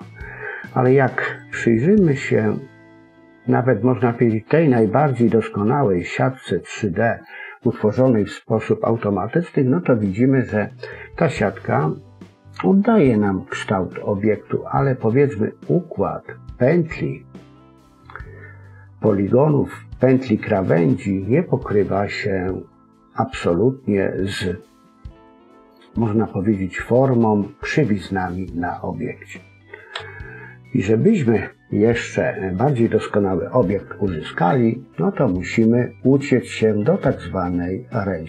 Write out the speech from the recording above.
Ale jak przyjrzymy się, nawet można powiedzieć, tej najbardziej doskonałej siatce 3D utworzonej w sposób automatyczny, no to widzimy, że ta siatka oddaje nam kształt obiektu, ale powiedzmy układ pętli, poligonów, pętli krawędzi nie pokrywa się absolutnie z, można powiedzieć, formą, krzywiznami na obiekcie. I żebyśmy jeszcze bardziej doskonały obiekt uzyskali, no to musimy uciec się do tak zwanej ręki.